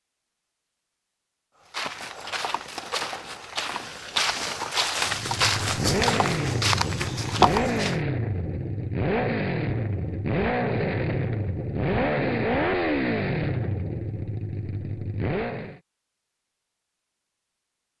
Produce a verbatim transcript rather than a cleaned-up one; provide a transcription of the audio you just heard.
(no speech)